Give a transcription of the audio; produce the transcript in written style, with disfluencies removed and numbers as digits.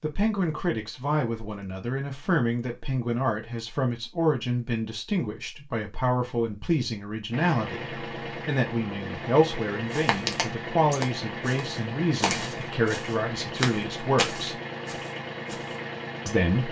The Penguin critics vie with one another in affirming that Penguin art has from its origin been distinguished by a powerful and pleasing originality, and that we may look elsewhere in vain for the qualities of grace and reason that characterize its earliest works. Then,